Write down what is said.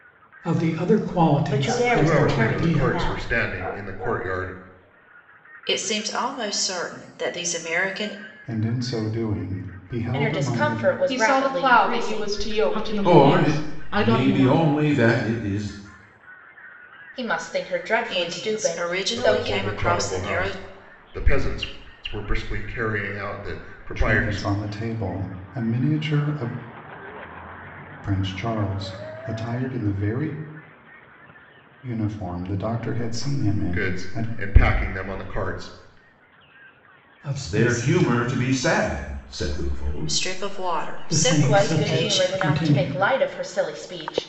Of the other qualities of the clerks were standing in the courtyard. It seems almost certain that these American, and in so doing, beheld inner discomfort was rapidly increasing. He saw the plow that he was to yoke to the horse. I don't maybe only that it is. He must think her dreadfully stupid. Originally came across the narrow. The peasants were briskly carrying out the proprieties. On the table, a miniature of Prince Charles, attired in the very uniform the doctor had seen him in. Goods, and packing them on the carts. Their humor to be sad, said Leopold. Strip of water. Simple was good humored enough to make light of her silly speech.